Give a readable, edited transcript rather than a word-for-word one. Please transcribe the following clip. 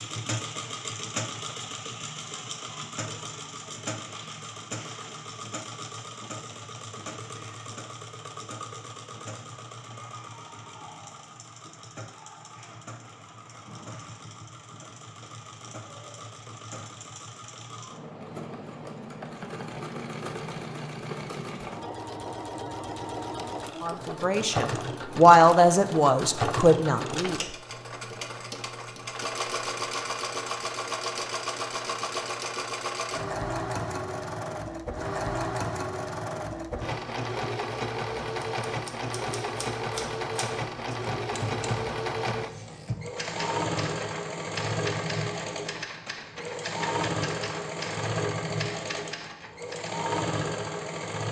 Conflagration, wild as it was, could not leave.